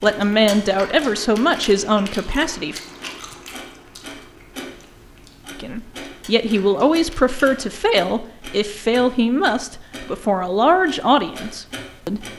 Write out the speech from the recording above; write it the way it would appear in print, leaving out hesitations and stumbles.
Let a man doubt ever so much his own capacity, yet he will always prefer to fail, if fail he must, before a large audience.